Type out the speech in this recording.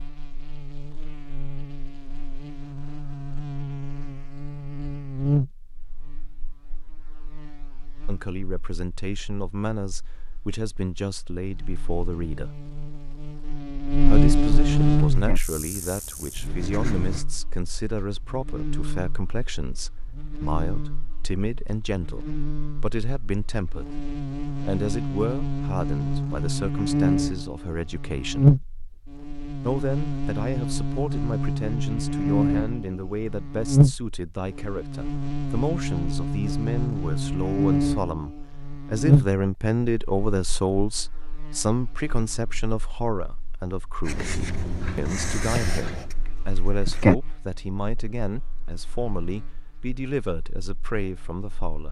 Melancholy representation of manners which has been just laid before the reader. Her disposition was naturally that which physiognomists consider as proper to fair complexions, mild, timid and gentle, but it had been tempered, and as it were hardened by the circumstances of her education. Know then that I have supported my pretensions to your hand in the way that best suited thy character. The motions of these men were slow and solemn, as if there impended over their souls some preconception of horror and of cruelty, to guide him, as well as hope that he might again, as formerly, be delivered as a prey from the fowler.